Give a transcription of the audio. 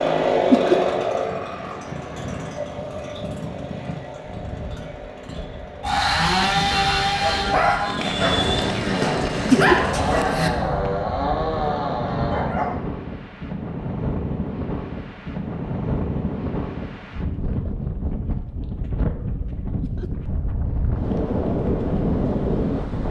(no speech)